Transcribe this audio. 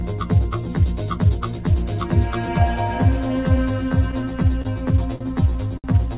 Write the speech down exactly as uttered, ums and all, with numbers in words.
(no speech)